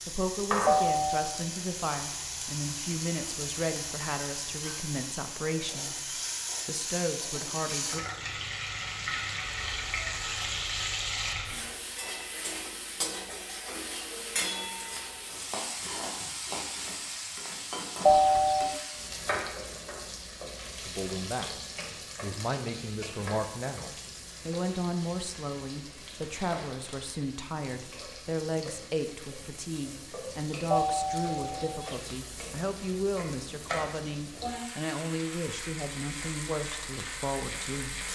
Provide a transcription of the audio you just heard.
The poker was again thrust into the fire, and in a few minutes was ready for Hatteras to recommence operations. The stoves would hardly drip. Holding back. Is my making this remark now? They went on more slowly. The travelers were soon tired. Their legs ached with fatigue, and the dogs drew with difficulty. I hope you will, Mr. Clawbunny, and I only wish we had nothing worse to look forward to.